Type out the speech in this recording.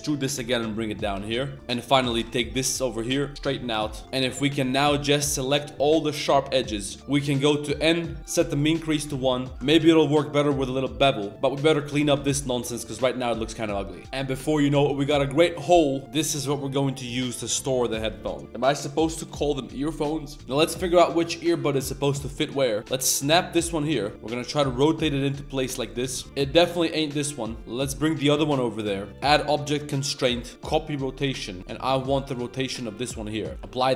do this again and bring it down here. And finally take this over here, straighten out. And if we can now just select all the sharp edges, we can go to N, set the mean crease to 1. Maybe it'll work better with a little bevel, but we better clean up this nonsense because right now it looks kind of ugly. And before you know it, we got a great hole. This is what we're going to use to store the headphone. Am I supposed to call them earphones? Now let's figure out which earbud is supposed to fit where. Let's snap this one here. We're gonna try to rotate it into place like this. It definitely ain't this one. Let's bring the other one over there. Add object constraint, copy rotation, and I want the rotation of this one here. Apply